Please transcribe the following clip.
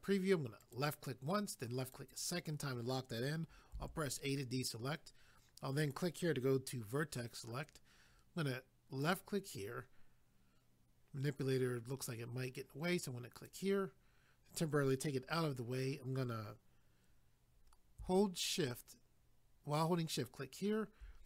preview, I'm going to left click once, then left click a second time to lock that in. I'll press A to deselect. I'll then click here to go to vertex select. I'm going to left click here. Manipulator looks like it might get in the way, so I'm going to click here. To temporarily take it out of the way, I'm going to hold shift. While holding shift, click here.